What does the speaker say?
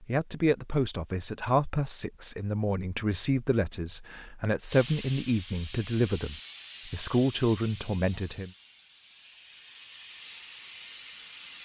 He had to be at the post office at 6:30 in the morning to receive the letters, and at 7 in the evening to deliver them. The school children tormented him.